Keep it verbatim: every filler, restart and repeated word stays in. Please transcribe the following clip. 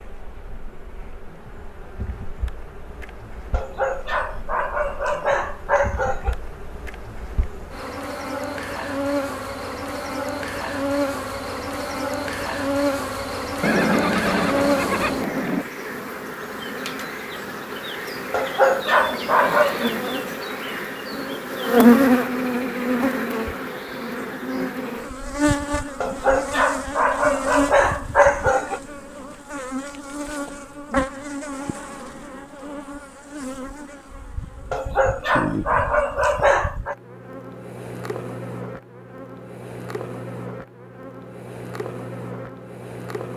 (no speech)